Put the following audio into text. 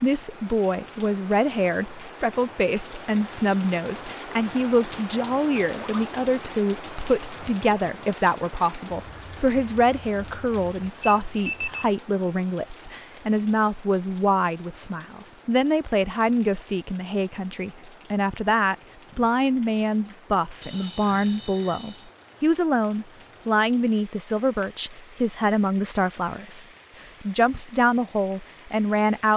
This boy was red-haired, freckled-faced, and snub-nosed, and he looked jollier than the other two put together, if that were possible, for his red hair curled in saucy, tight little ringlets, and his mouth was wide with smiles. Then they played hide-and-go-seek in the hay country, and after that, blind man's buff in the barn below. He was alone, lying beneath the silver birch, his head among the starflowers. Jumped down the hole and ran out